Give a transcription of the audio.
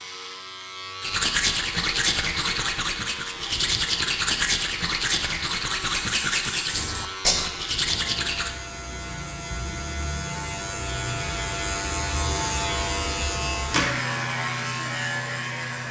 (no speech)